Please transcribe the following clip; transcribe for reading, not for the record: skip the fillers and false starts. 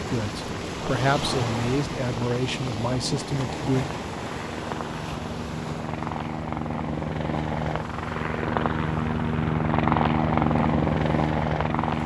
goods, perhaps in amazed admiration of my system of doing.